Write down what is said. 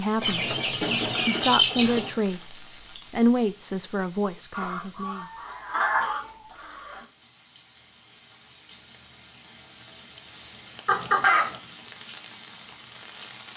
happens. He stops under a tree and waits as for a voice calling his name.